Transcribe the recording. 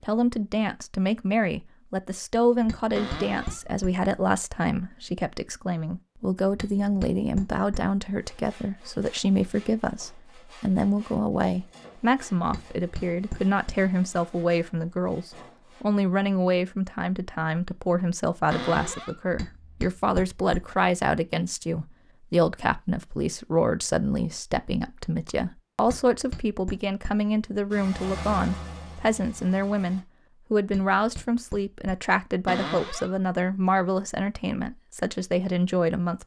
Tell them to dance, to make merry. Let the stove and cottage dance, as we had it last time, she kept exclaiming. We'll go to the young lady and bow down to her together, so that she may forgive us, and then we'll go away. Maximoff, it appeared, could not tear himself away from the girls, only running away from time to pour himself out a glass of liqueur. Your father's blood cries out against you, the old captain of police roared suddenly, stepping up to Mitya. All sorts of people began coming into the room to look on, peasants and their women, who had been roused from sleep and attracted by the hopes of another marvelous entertainment, such as they had enjoyed a month